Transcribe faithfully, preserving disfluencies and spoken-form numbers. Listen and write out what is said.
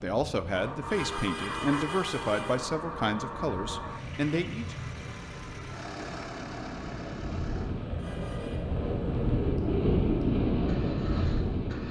They also had the face painted and diversified by several kinds of colors, and they each